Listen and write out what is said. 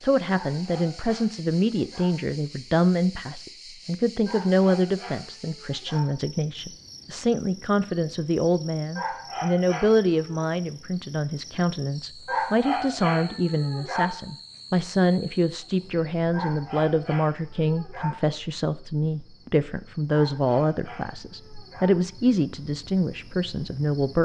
So it happened that in presence of immediate danger they were dumb and passive, and could think of no other defense than Christian resignation. The saintly confidence of the old man, and the nobility of mind imprinted on his countenance, might have disarmed even an assassin. "My son, if you have steeped your hands in the blood of the martyr king, confess yourself to me," different from those of all other classes, that it was easy to distinguish persons of noble birth.